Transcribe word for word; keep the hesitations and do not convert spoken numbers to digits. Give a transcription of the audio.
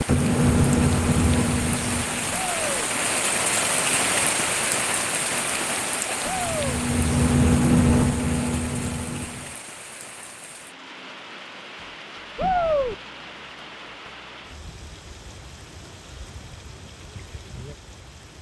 (no speech)